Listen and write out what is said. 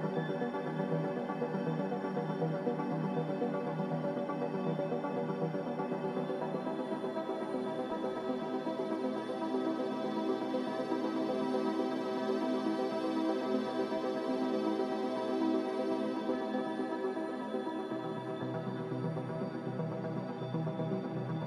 (no speech)